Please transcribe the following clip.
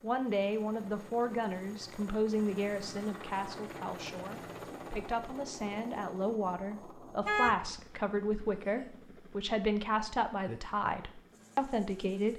One day, one of the 4 gunners composing the garrison of Castle Calshor picked up on the sand at low water a flask covered with wicker, which had been cast up by the tide. Authenticated,